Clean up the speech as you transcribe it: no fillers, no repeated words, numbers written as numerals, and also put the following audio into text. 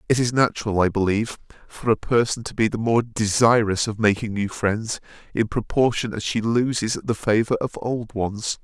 It is natural, I believe, for a person to be the more desirous of making new friends in proportion as she loses the favour of old ones.